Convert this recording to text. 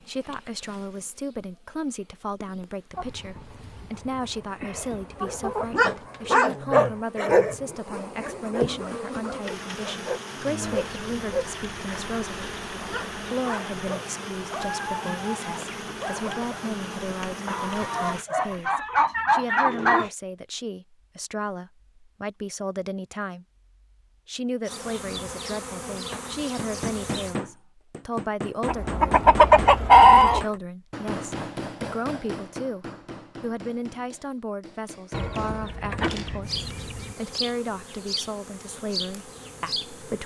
She thought Estrella was stupid and clumsy to fall down and break the pitcher, and now she thought her silly to be so frightened. If she went home, her mother would insist upon an explanation of her untidy condition. Grace Waite had lingered to speak to Miss Rosalie. Flora had been excused just before recess, as her glad Mammy had arrived with a note to Mrs. Hayes. She had heard her mother say that she, Estrella, might be sold at any time. She knew that slavery was a dreadful thing. She had heard many tales, told by the older children, yes, grown people too, who had been enticed on board vessels in far-off African ports and carried off to be sold into slavery.